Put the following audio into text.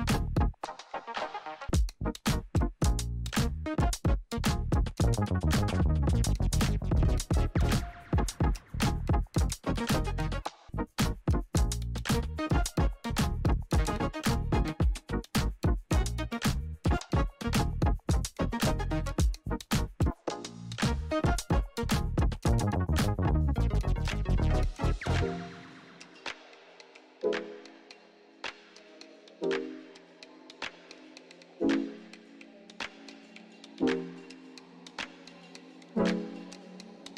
(no speech)